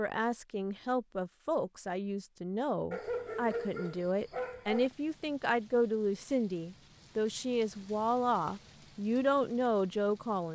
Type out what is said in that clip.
For asking help of folks I used to know, I couldn't do it. And if you think I'd go to Lucindy, though she is wall off, you don't know Joe Collins.